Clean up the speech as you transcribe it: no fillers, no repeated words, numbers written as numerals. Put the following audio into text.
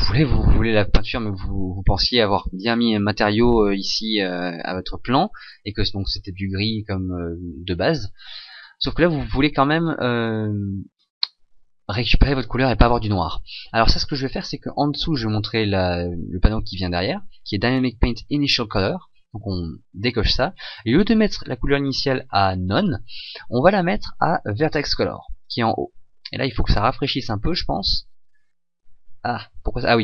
vous voulez la peinture, mais vous pensiez avoir bien mis un matériau ici à votre plan, et que donc c'était du gris comme de base. Sauf que là, vous voulez quand même récupérer votre couleur et pas avoir du noir. Alors ça, ce que je vais faire, c'est qu'en dessous, je vais montrer le panneau qui vient derrière, qui est Dynamic Paint Initial Color. Donc on décoche ça, et au lieu de mettre la couleur initiale à None, on va la mettre à Vertex Color, qui est en haut. Et là, il faut que ça rafraîchisse un peu, je pense. Ah, pourquoi ça? Ah oui.